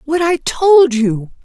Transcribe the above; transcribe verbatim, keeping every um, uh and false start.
What I told you.